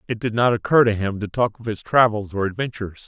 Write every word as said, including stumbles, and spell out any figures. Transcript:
It did not occur to him to talk of his travels or adventures.